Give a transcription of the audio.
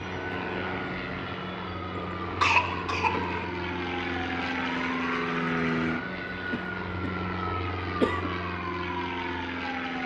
(no speech)